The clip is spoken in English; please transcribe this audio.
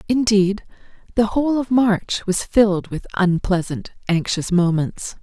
Indeed, the whole of March was filled with unpleasant, anxious moments.